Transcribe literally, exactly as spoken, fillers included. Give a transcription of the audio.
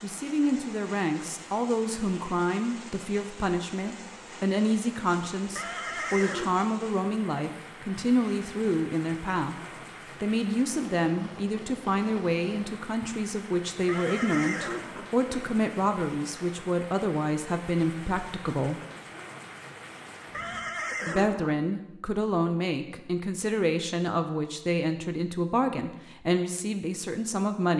receiving into their ranks all those whom crime, the fear of punishment, an uneasy conscience, or the charm of a roaming life continually threw in their path. They made use of them either to find their way into countries of which they were ignorant, or to commit robberies which would otherwise have been impracticable. The brethren could alone make, in consideration of which they entered into a bargain, and received a certain sum of money